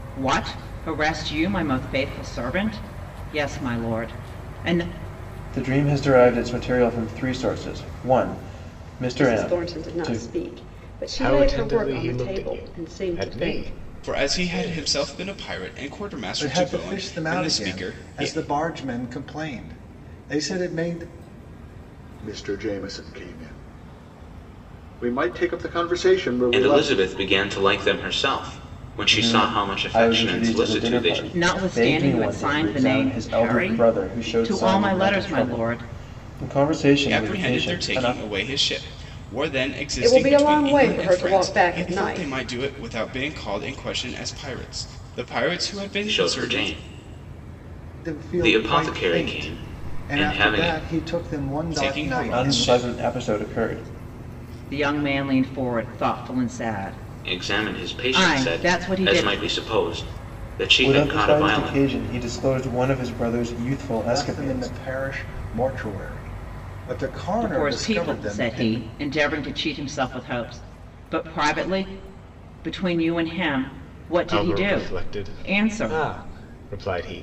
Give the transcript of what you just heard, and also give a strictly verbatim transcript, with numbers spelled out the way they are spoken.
What? Arrest you, my most faithful servant? Yes, my lord. And... The dream has derived its material from three sources. One, Mister M. Missus Thornton did not Two. speak, but she How laid her work on the table and seemed to think. For as he had himself been a pirate and quartermaster to Bowen, to fish them out and the again, speaker... as the bargemen complained. They said it made... Mister Jameson came in. We might take up the conversation where we And Elizabeth left. began to like them herself, when she mm-hmm. saw how much affection and solicitude they showed. Notwithstanding you had signed the name his Harry, brother, who showed to all my letters, my lord. In conversation, he apprehended their taking enough. away his ship. War then existing it will be a long way for her to walk back at night. They might do it without being called in question as pirates. The pirates who had been insurgent. The apothecary came, and, and after having that, he took them one dark night. An unpleasant episode occurred. The young man leaned forward, thoughtful and sad. Examined his patient, Aye, said, that's what he as did. might be supposed, that she had caught a violent. On this occasion, he disclosed one of his brother's youthful escapades. in the parish mortuary. But the coroner Before his people, them said he, endeavoring to cheat himself with hopes. But privately, between you and him, what did Albert he do? Reflected. Answer. Ah, replied he.